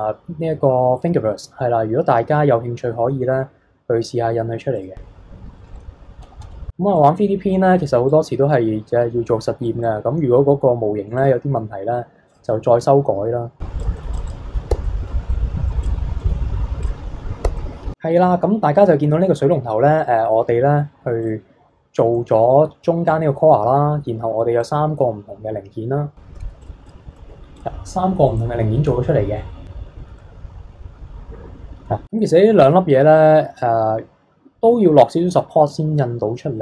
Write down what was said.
呢一個 Thingiverse 係啦，如果大家有興趣可以咧去試下印佢出嚟嘅。咁我玩 3D Print 咧，其實好多時都係要做實驗嘅。咁如果嗰個模型咧有啲問題咧，就再修改啦。係啦，咁大家就見到呢個水龍頭咧，我哋咧去做咗中間呢個 core 啦，然後我哋有3個唔同嘅零件啦，3個唔同嘅零件做咗出嚟嘅。咁其實呢兩粒嘢咧，都要落少少 support 先印到出嚟。